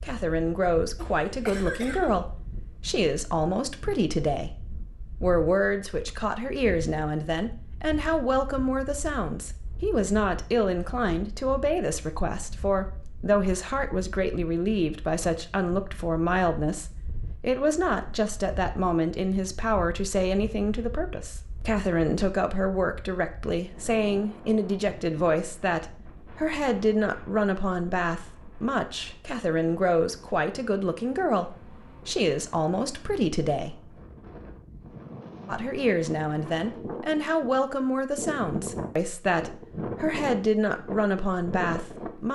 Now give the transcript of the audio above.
Catherine grows quite a good-looking girl. She is almost pretty today," were words which caught her ears now and then, and how welcome were the sounds. He was not ill-inclined to obey this request, for, though his heart was greatly relieved by such unlooked-for mildness, it was not just at that moment in his power to say anything to the purpose. Catherine took up her work directly, saying, in a dejected voice, that her head did not run upon Bath much. "Catherine grows quite a good-looking girl. She is almost pretty today." Caught her ears now and then, and how welcome were the sounds. That her head did not run upon Bath